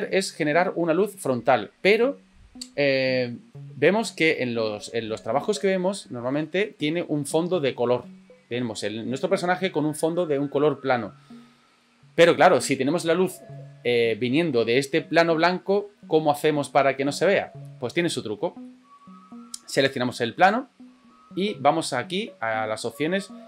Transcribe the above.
es generar una luz frontal, pero vemos que en los trabajos que vemos normalmente tiene un fondo de color. Tenemos nuestro personaje con un fondo de un color plano. Pero claro, si tenemos la luz viniendo de este plano blanco, ¿cómo hacemos para que no se vea? Pues tiene su truco. Seleccionamos el plano y vamos aquí a las opciones